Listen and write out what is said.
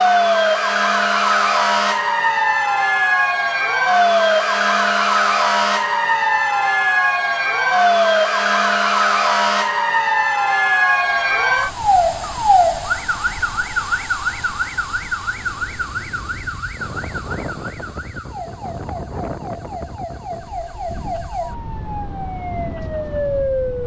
(no speech)